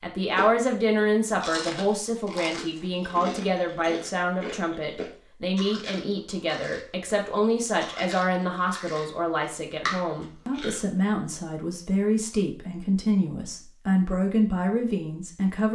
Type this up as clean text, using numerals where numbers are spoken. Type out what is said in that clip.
At the hours of dinner and supper, the whole Syphilgranti being called together by the sound of trumpet, they meet and eat together, except only such as are in the hospitals or lie sick at home. The opposite mountainside was very steep and continuous, unbroken by ravines, and covered